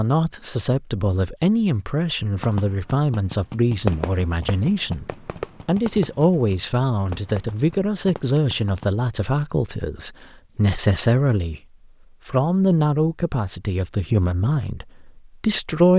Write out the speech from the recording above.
are not susceptible of any impression from the refinements of reason or imagination, and it is always found that vigorous exertion of the latter faculties necessarily, from the narrow capacity of the human mind, destroys